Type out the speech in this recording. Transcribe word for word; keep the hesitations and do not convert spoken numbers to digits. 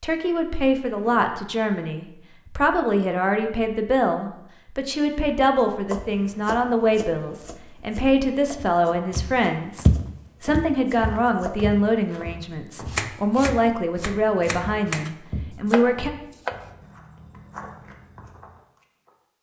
Turkey would pay for the lot to Germany, probably had already paid the bill, but she would pay double for the things not on the way bills, and pay to this fellow and his friends. Something had gone wrong with the unloading arrangements, or more likely with the railway behind them, and we were